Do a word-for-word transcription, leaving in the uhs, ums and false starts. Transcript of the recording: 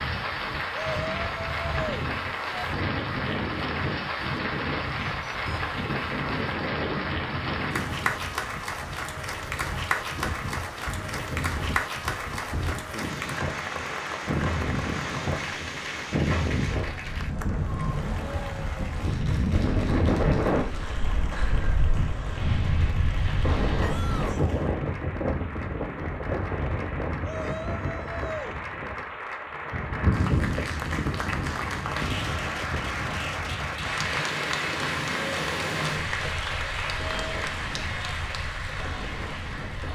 (no speech)